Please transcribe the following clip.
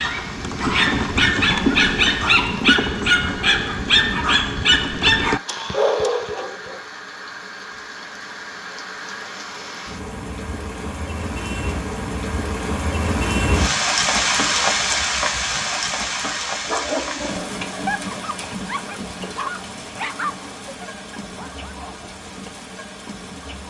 (no speech)